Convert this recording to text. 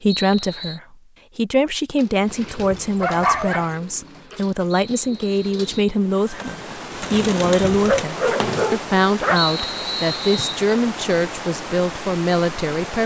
He dreamt of her. He dreamt she came dancing towards him with outspread arms, and with a lightness and gaiety which made him loathe her, even while it allured him. He found out that this German church was built for military purposes.